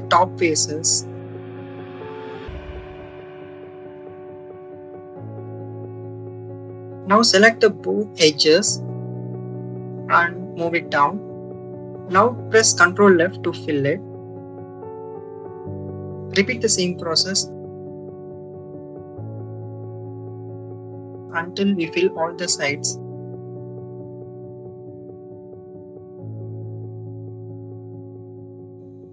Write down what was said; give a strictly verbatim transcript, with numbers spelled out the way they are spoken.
top faces. Now select the both edges and move it down. Now press control left to fill it. Repeat the same process until we fill all the sides.